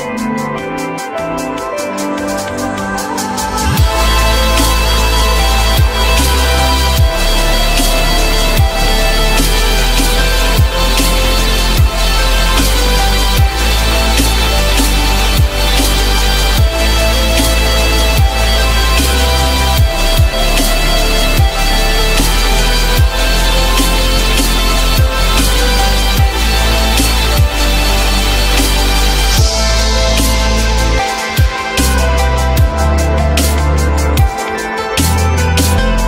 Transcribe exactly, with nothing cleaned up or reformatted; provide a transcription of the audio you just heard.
(no speech)